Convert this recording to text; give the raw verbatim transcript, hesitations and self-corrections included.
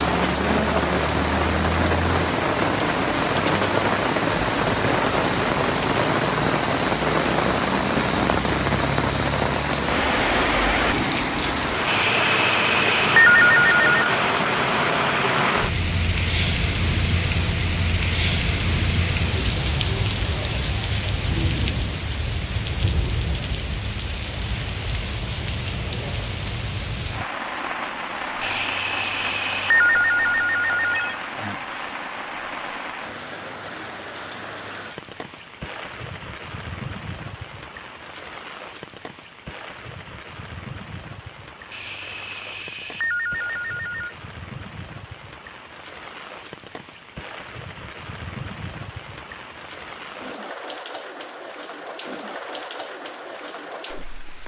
(no speech)